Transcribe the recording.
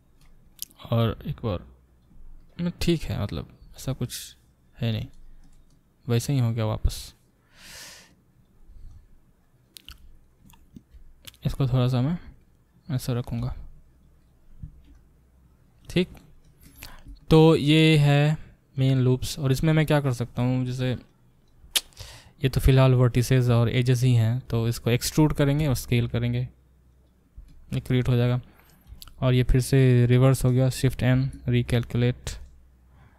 और एक बार ठीक है, मतलब ऐसा कुछ है नहीं, वैसे ही हो गया वापस। इसको थोड़ा सा मैं ऐसा रखूँगा, ठीक। तो ये है मेन लूप्स, और इसमें मैं क्या कर सकता हूँ, जैसे ये तो फ़िलहाल वर्टिसेस और एजेस ही हैं, तो इसको एक्सट्रूड करेंगे और स्केल करेंगे, ये क्रिएट हो जाएगा। और ये फिर से रिवर्स हो गया, शिफ्ट N, रिकैलकुलेट,